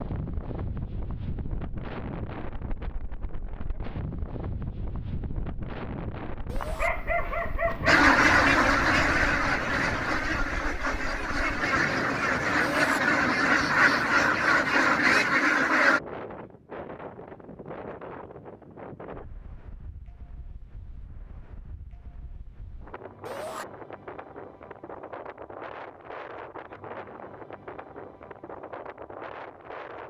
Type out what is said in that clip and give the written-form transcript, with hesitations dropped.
(no speech)